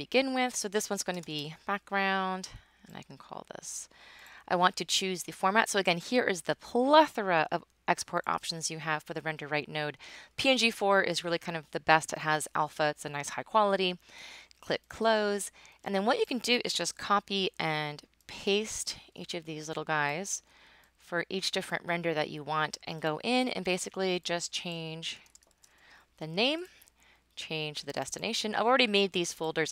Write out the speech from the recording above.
begin with. So this one's going to be background, and I can call this. I want to choose the format. So again, here is the plethora of export options you have for the Render Write node. PNG4 is really kind of the best. It has alpha. It's a nice high quality. Click close. And then what you can do is just copy and paste each of these little guys for each different render that you want, and go in and basically just change the name, change the destination. I've already made these folders